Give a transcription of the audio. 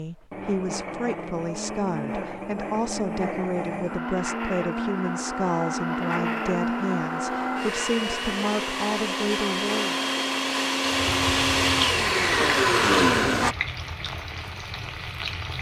He was frightfully scarred, and also decorated with a breastplate of human skulls and dried dead hands, which seemed to mark all the greater war.